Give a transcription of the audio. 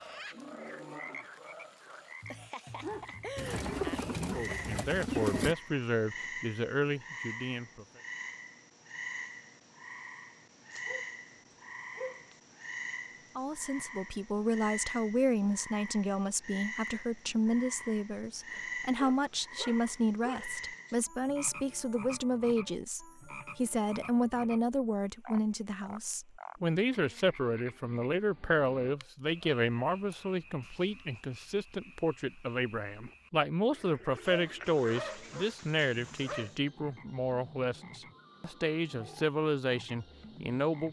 Therefore, best preserved is the early Judean prophet. All sensible people realized how weary Miss Nightingale must be after her tremendous labors, and how much she must need rest. Miss Burney speaks with the wisdom of ages, he said, and without another word went into the house. When these are separated from the later parallels, they give a marvelously complete and consistent portrait of Abraham. Like most of the prophetic stories, this narrative teaches deeper moral lessons. The stage of civilization, ennobled